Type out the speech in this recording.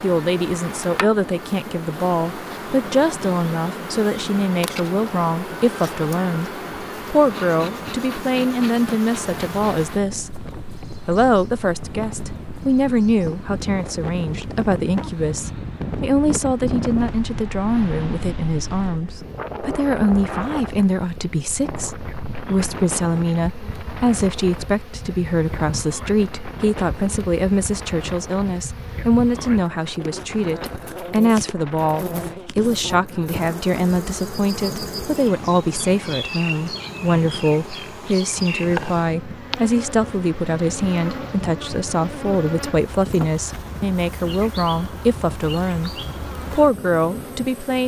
The old lady isn't so ill that they can't give the ball, but just ill enough so that she may make her will wrong if left alone. Poor girl, to be plain and then to miss such a ball as this. Hello, the first guest. We never knew how Terence arranged about the incubus. We only saw that he did not enter the drawing room with it in his arms. But there are only 5, and there ought to be 6, whispered Salemina, as if she expected to be heard across the street. He thought principally of Mrs. Churchill's illness, and wanted to know how she was treated. And as for the ball, it was shocking to have dear Emma disappointed, but they would all be safer at home. Wonderful, his seemed to reply, as he stealthily put out his hand and touched the soft fold of its white fluffiness, may make her will wrong if left alone. Poor girl, to be plain